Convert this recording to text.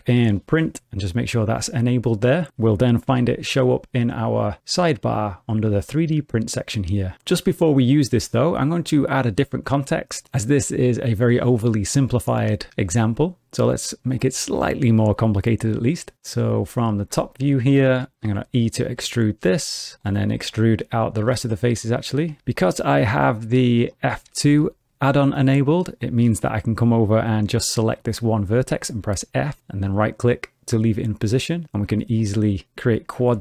in print and just make sure that's enabled there. We'll then find it show up in our sidebar under the 3D print section here. Just before we use this though, I'm going to add a different context as this is a very overly simplified example. So let's make it slightly more complicated at least. So from the top view here, I'm going to E to extrude this and then extrude out the rest of the faces actually. Because I have the F2 add-on enabled, it means that I can come over and just select this one vertex and press F and then right click to leave it in position, and we can easily create quad